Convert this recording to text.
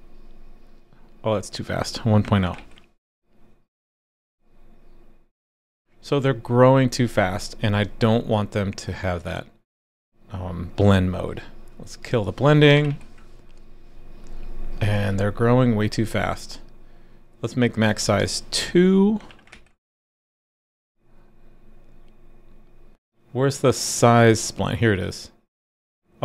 Oh, that's too fast. 1.0. So they're growing too fast, and I don't want them to have that blend mode. Let's kill the blending. And they're growing way too fast. Let's make max size 2. Where's the size spline? Here it is.